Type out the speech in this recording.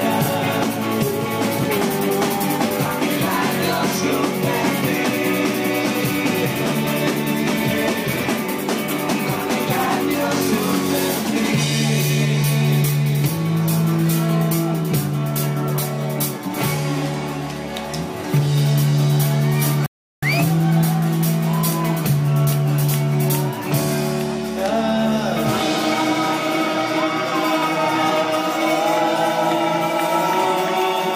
(no speech)